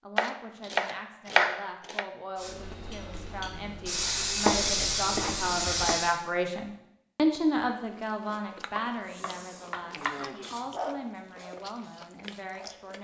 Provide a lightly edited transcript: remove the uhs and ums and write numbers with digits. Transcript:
A lamp which had been accidentally left full of oil within the tomb was found empty, and might have been exhausted, however, by evaporation. Mention of the galvanic battery, nevertheless, recalls to my memory a well-known and very extraordinary